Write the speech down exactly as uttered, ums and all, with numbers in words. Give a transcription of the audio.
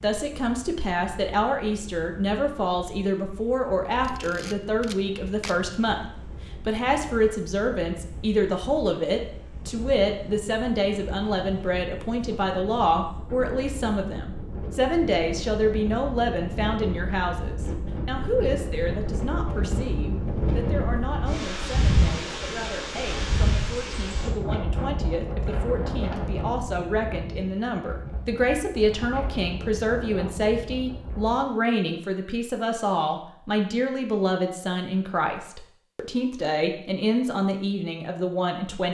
Thus it comes to pass that our Easter never falls either before or after the third week of the first month, but has for its observance either the whole of it, to wit, the seven days of unleavened bread appointed by the law, or at least some of them. Seven days shall there be no leaven found in your houses. Now who is there that does not perceive that there are not only seven days, but rather eight, from the fourteenth to the one and twentieth, if the fourteenth be also reckoned in the number? The grace of the eternal King preserve you in safety, long reigning for the peace of us all, my dearly beloved Son in Christ. fourteenth day, and ends on the evening of the one and twentieth.